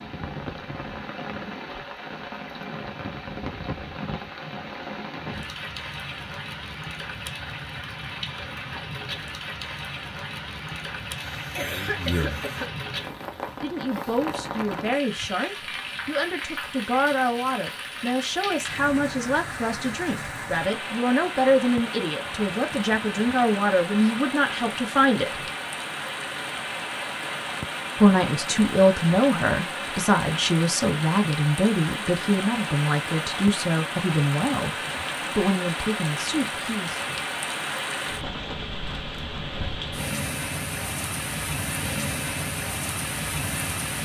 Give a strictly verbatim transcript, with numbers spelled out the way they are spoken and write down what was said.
Didn't you boast you were very sharp? You undertook to guard our water. Now show us how much is left for us to drink. Rabbit, you are no better than an idiot to have let the jackal drink our water when you would not help to find it. Poor Knight was too ill to know her. Besides, she was so ragged and dirty that he would not have been likely to do so had he been well. But when he had taken the soup, he was...